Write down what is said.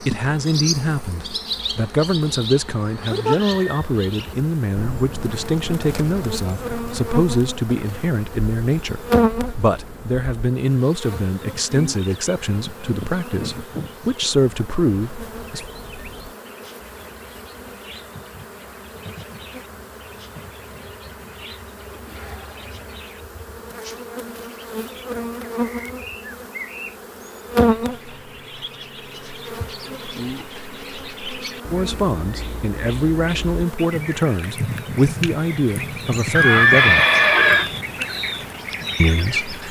It has indeed happened that governments of this kind have generally operated in the manner which the distinction taken notice of supposes to be inherent in their nature. But there have been in most of them extensive exceptions to the practice, which serve to prove corresponds, in every rational import of the terms, with the idea of a federal government. Means